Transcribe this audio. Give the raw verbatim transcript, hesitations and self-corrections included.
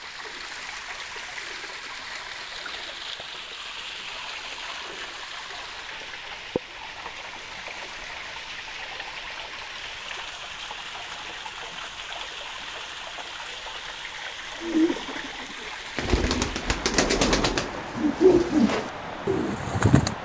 (no speech)